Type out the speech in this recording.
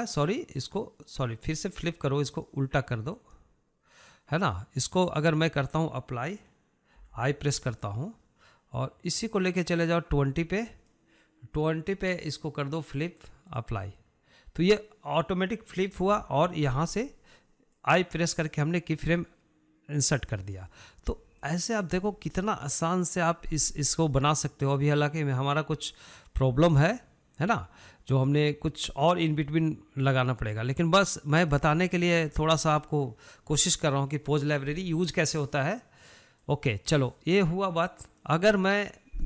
Sorry इसको, sorry फिर से फ्लिप करो, इसको उल्टा कर दो, है ना। इसको अगर मैं करता हूँ अप्लाई, आई प्रेस करता हूँ और इसी को लेके चले जाओ 20 पे इसको कर दो फ्लिप अप्लाई, तो ये ऑटोमेटिक फ्लिप हुआ और यहाँ से आई प्रेस करके हमने की फ्रेम इंसर्ट कर दिया। तो ऐसे आप देखो कितना आसान से आप इसको बना सकते हो। अभी हालांकि हमारा कुछ प्रॉब्लम है ना, जो हमने कुछ और इन बिटवीन लगाना पड़ेगा, लेकिन बस मैं बताने के लिए थोड़ा सा आपको कोशिश कर रहा हूँ कि पोज लाइब्रेरी यूज कैसे होता है। ओके चलो ये हुआ बात। अगर मैं